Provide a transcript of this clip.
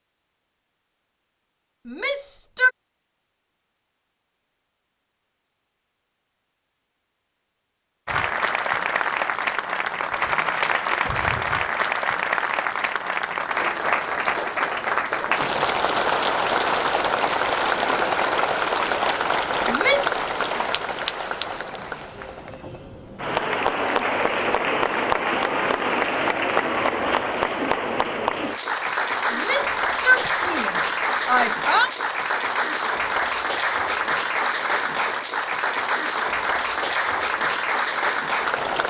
Mr.